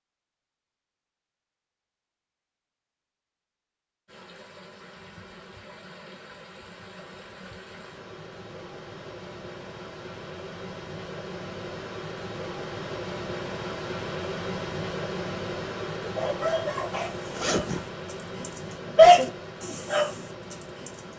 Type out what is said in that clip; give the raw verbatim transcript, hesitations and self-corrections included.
so